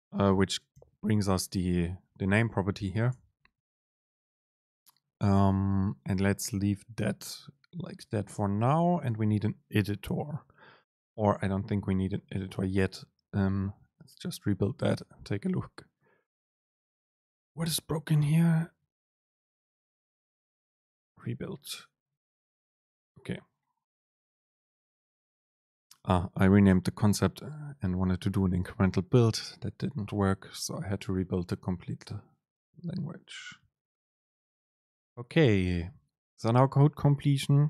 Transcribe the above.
which brings us the name property here. And let's leave that like that for now. And we need an editor, or I don't think we need an editor yet. Let's just rebuild that and take a look. What is broken here? Rebuild. Okay. I renamed the concept and wanted to do an incremental build. That didn't work, so I had to rebuild the complete language. Okay, so now code completion.